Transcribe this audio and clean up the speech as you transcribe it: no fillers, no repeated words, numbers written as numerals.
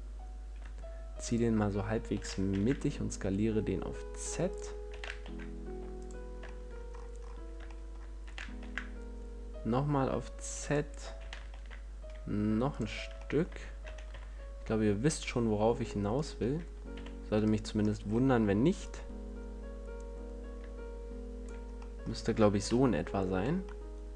Ziehe den mal so halbwegs mittig und skaliere den auf Z. Nochmal auf Z. Noch ein Stück. Ich glaube, ihr wisst schon, worauf ich hinaus will. Sollte mich zumindest wundern, wenn nicht. Müsste, glaube ich, so in etwa sein.